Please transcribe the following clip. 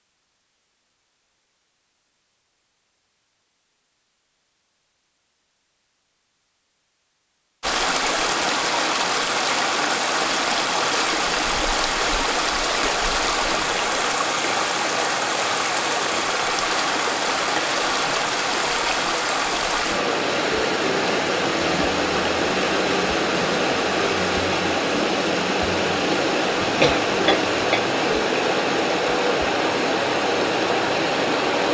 (no speech)